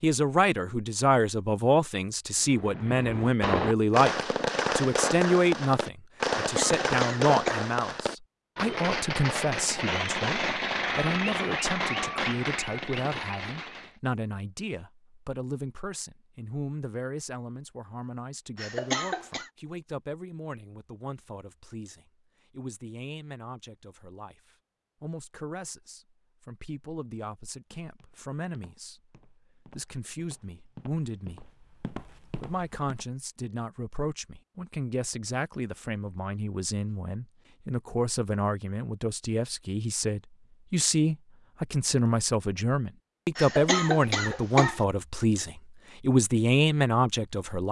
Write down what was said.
He is a writer who desires above all things to see what men and women are really like, to extenuate nothing, but to set down naught in malice. I ought to confess, he once wrote, that I never attempted to create a type without having, not an idea, but a living person, in whom the various elements were harmonized together to work from. She waked up every morning with the one thought of pleasing. It was the aim and object of her life. Almost caresses, from people of the opposite camp, from enemies. This confused me, wounded me. But my conscience did not reproach me. One can guess exactly the frame of mind he was in when, in the course of an argument with Dostoevsky, he said, "You see, I consider myself a German." She waked up every morning with the one thought of pleasing. It was the aim and object of her life.